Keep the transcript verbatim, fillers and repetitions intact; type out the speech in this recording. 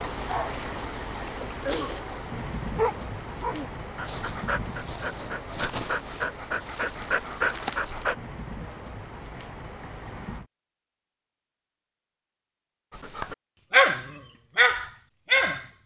(no speech)